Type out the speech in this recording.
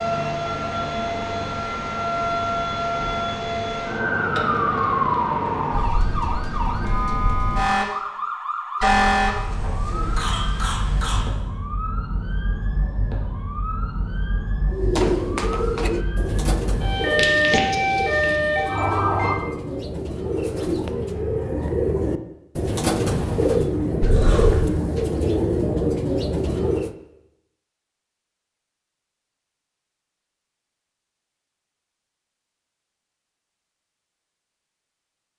(no speech)